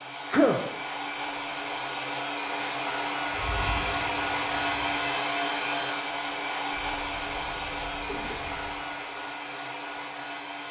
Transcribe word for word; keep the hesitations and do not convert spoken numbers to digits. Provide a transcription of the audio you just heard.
Go!